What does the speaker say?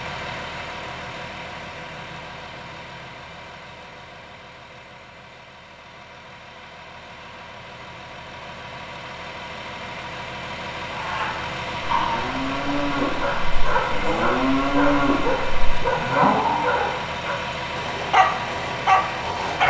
(no speech)